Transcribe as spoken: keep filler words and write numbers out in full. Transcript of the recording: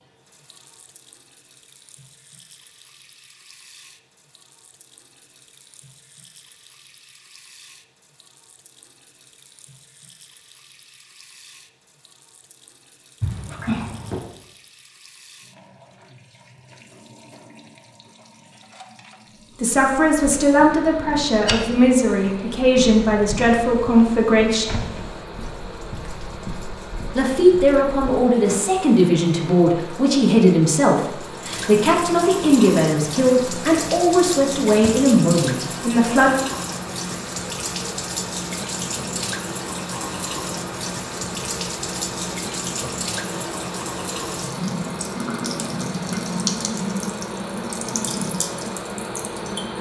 The sufferers were still under the pressure of the misery occasioned by this dreadful conflagration. Lafitte thereupon ordered a second division to board, which he headed himself. The captain of the Indiaman was killed, and all were swept away in a moment. In the flood,